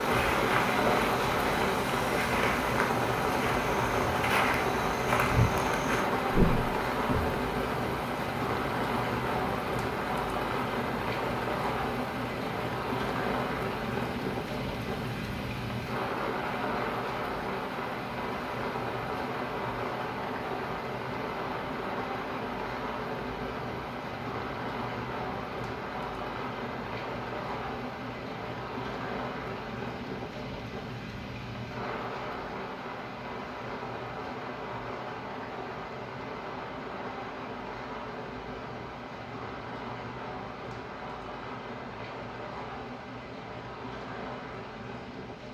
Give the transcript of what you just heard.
(no speech)